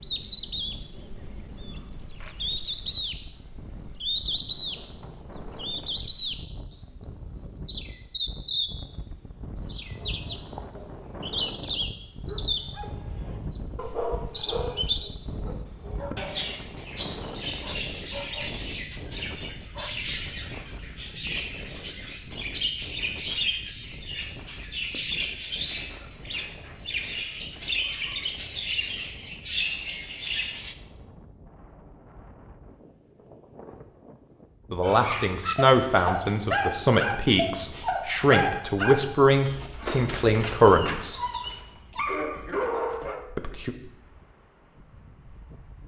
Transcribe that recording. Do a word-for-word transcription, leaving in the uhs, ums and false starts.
The lasting snow fountains of the summit peaks shrink to whispering, tinkling currents.